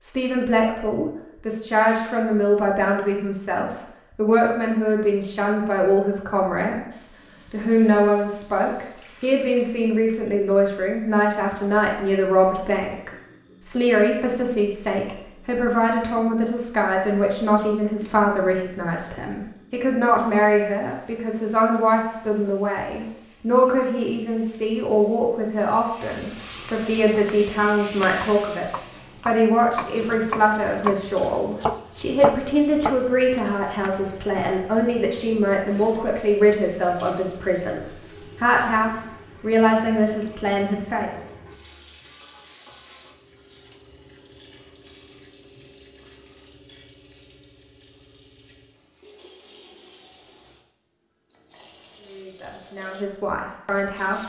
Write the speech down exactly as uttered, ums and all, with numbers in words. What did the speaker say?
Stephen Blackpool, discharged from the mill by Bounderby himself, the workman who had been shunned by all his comrades, to whom no one spoke, he had been seen recently loitering night after night near the robbed bank. Sleary, for Sissy's sake, had provided Tom with a disguise in which not even his father recognised him. He could not marry her because his own wife stood in the way, nor could he even see or walk with her often, for fear busy tongues might talk of it. But he watched every flutter of her shawl. She had pretended to agree to Harthouse's plan only that she might the more quickly rid herself of his presence. Harthouse, realising that his plan had failed, now his wife, Grindhouse